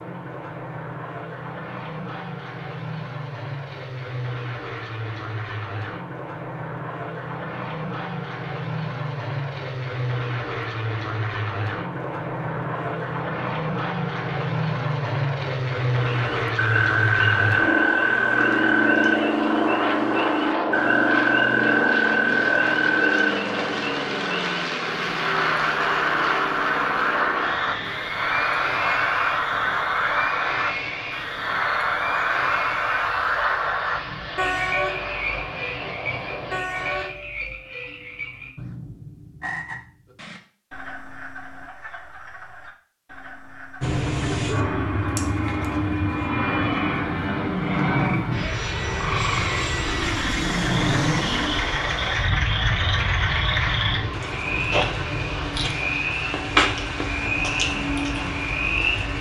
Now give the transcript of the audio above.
(no speech)